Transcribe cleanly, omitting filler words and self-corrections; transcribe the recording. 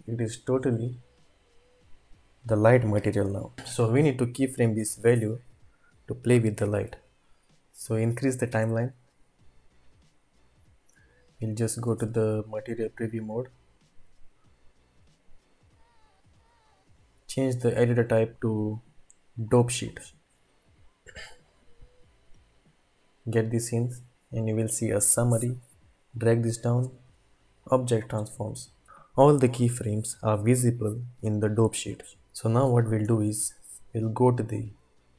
it is totally the light material now. So we need to keyframe this value to play with the light. So increase the timeline. We'll just go to the material preview mode. Change the editor type to dope sheet. Get this in and you will see a summary. Drag this down. Object transforms. All the keyframes are visible in the dope sheet. So now what we'll do is we'll go to the